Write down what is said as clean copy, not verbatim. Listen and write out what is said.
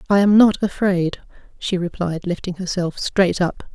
"I am not afraid," she replied, lifting herself straight up